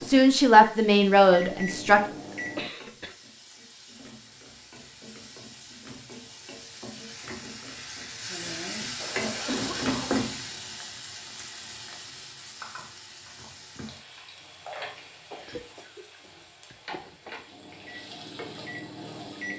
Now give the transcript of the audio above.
Soon she left the main road and struck